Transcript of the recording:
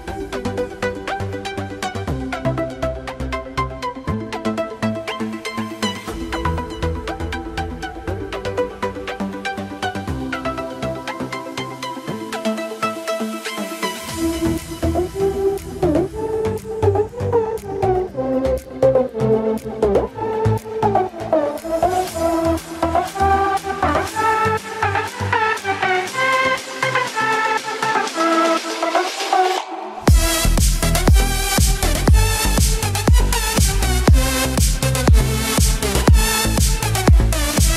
(no speech)